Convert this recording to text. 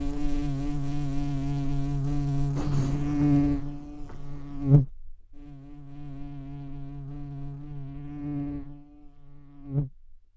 (no speech)